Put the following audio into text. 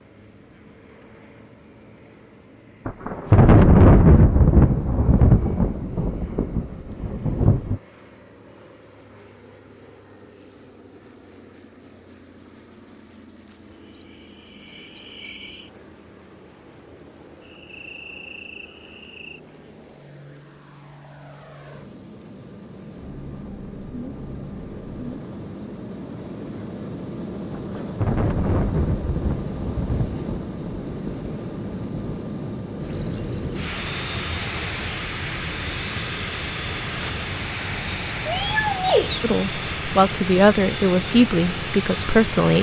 While to the other it was deeply, because personally